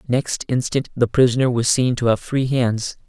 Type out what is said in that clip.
Next instant, the prisoner was seen to have free hands.